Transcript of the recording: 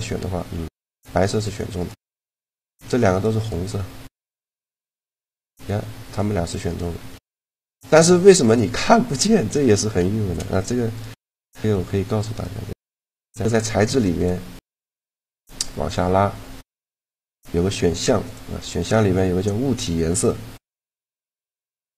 选的话，白色是选中的，这两个都是红色，你看他们俩是选中的，但是为什么你看不见？这也是很郁闷的啊！这个我可以告诉大家，这个在材质里面往下拉，有个选项啊，选项里面有个叫物体颜色，